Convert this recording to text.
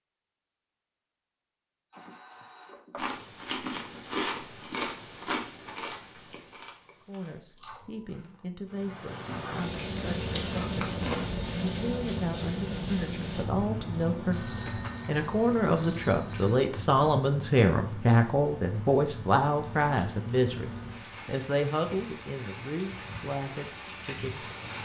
Corners seeping into basements and under structures, concealing it now under the furniture, but all to no purpose. In a corner of the truck the late Solomon's harem cackled and voiced loud cries of misery as they huddled in the grease-slatted chicken